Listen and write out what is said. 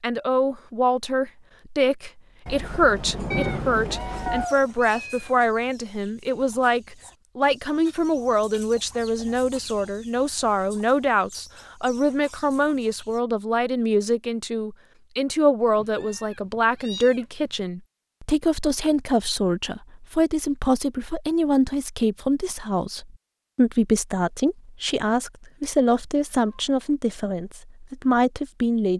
And oh, Walter, Dick, it hurt, and for a breath before I ran to him, it was like coming from a world in which there was no disorder, no sorrow, no doubts, a rhythmic, harmonious world of light and music into a world that was like a black and dirty kitchen. Take off those handcuffs, soldier, for it is impossible for anyone to escape from this house. Wouldn't we be starting? She asked, with a lofty assumption of indifference that might have been Lady